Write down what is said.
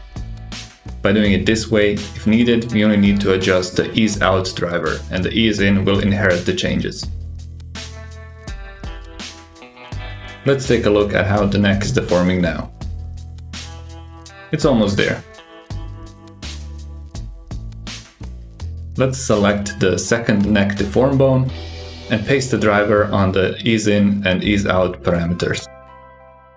By doing it this way, if needed, we only need to adjust the ease out driver, and the ease in will inherit the changes. Let's take a look at how the neck is deforming now. It's almost there. Let's select the second neck deform bone and paste the driver on the ease in and ease out parameters.